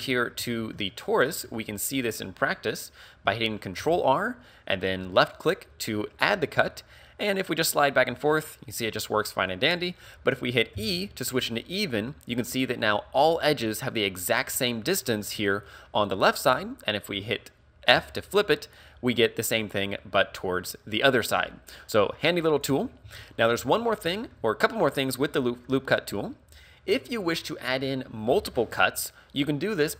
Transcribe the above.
here to the torus, we can see this in practice by hitting Control-R and then left-click to add the cut. And if we just slide back and forth, you can see it just works fine and dandy. But if we hit E to switch into even, you can see that now all edges have the exact same distance here on the left side. And if we hit F to flip it, we get the same thing but towards the other side. So handy little tool. Now there's one more thing, or a couple more things with the loop cut tool. If you wish to add in multiple cuts, you can do this